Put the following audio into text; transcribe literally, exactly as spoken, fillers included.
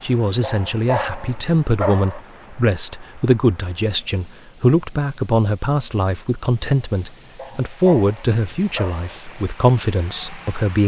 She was essentially a happy-tempered woman, blessed with a good digestion, who looked back upon her past life with contentment and forward to her future life with confidence of her being